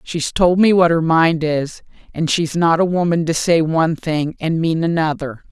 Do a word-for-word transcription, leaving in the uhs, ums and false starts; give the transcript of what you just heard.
She's told me what her mind is, and she's not a woman to say one thing and mean another.